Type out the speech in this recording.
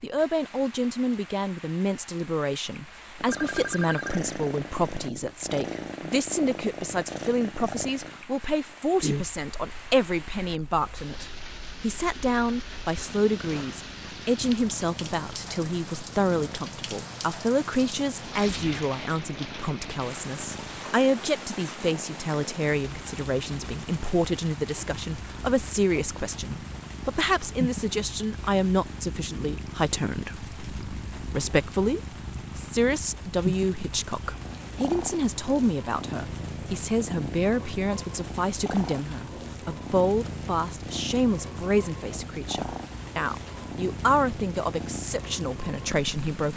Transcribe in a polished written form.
The urbane old gentleman began with immense deliberation, as befits a man of principle when property is at stake. This syndicate, besides fulfilling the prophecies, will pay 40% on every penny embarked in it. He sat down by slow degrees, edging himself about till he was thoroughly comfortable. Our fellow creatures, as usual, I answered with prompt callousness. I object to these base utilitarian considerations being imported into the discussion of a serious question. But perhaps in this suggestion I am not sufficiently high-toned. Respectfully, Cyrus W. Hitchcock. Higginson has told me about her. He says her bare appearance would suffice to condemn her. A bold, fast, shameless, brazen-faced creature. Now, you are a thinker of exceptional penetration, he broke